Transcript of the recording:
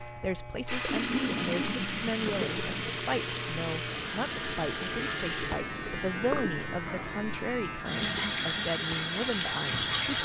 There's places empty and there's familiarity and spite. No, not spite, I didn't say spite, but the villainy of the contrary kind, as deadening within the eye, which